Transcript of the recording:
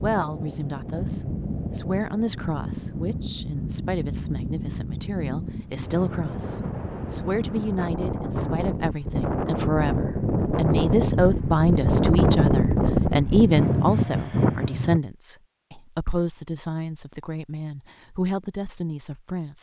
"Well," resumed Athos, "swear on this cross, which, in spite of its magnificent material, is still a cross. Swear to be united in spite of everything and forever. And may this oath bind us to each other, and even, also, our descendants. Oppose the designs of the great man who held the destinies of France